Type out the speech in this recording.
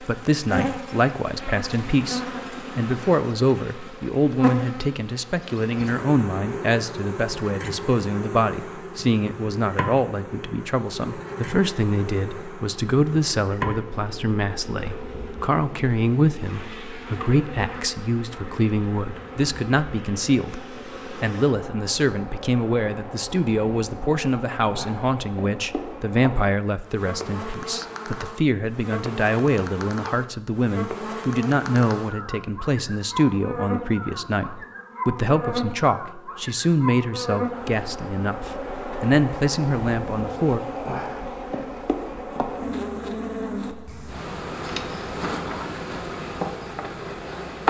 But this night likewise passed in peace, and before it was over the old woman had taken to speculating in her own mind as to the best way of disposing of the body, seeing it was not at all likely to be troublesome. The first thing they did was to go to the cellar where the plaster mass lay, Carl carrying with him a great axe used for cleaving wood. This could not be concealed, and Lilith and the servant became aware that the studio was the portion of the house in haunting which the vampire left the rest in peace. But the fear had begun to die away a little in the hearts of the women who did not know what had taken place in the studio on the previous night. With the help of some chalk, she soon made herself ghastly enough, and then placing her lamp on the floor,